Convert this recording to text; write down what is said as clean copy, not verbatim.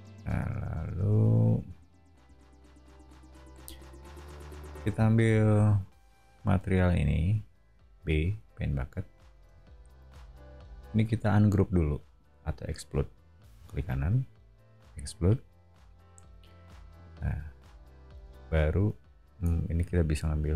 Nah, lalu kita ambil material ini B, paint bucket. Ini kita ungroup dulu atau explode. Klik kanan, explode. Nah, baru ini kita bisa ngambil